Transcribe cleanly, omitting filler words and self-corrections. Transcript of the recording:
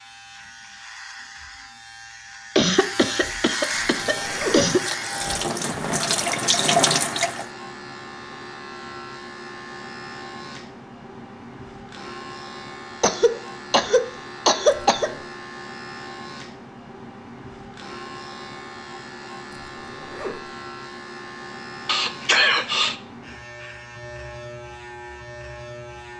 (no speech)